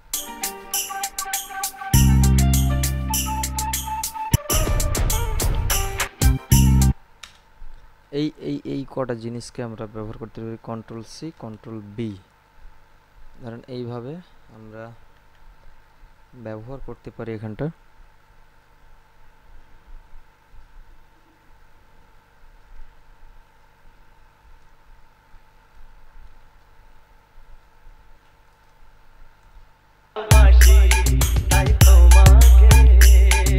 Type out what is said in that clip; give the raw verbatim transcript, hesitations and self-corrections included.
এই এই এই কটা জিনিসকে আমরা ব্যবহার করতে পারি কন্ট্রোল সি কন্ট্রোল বি ধরেন এইভাবে আমরা ব্যবহার করতে পারি এখানটা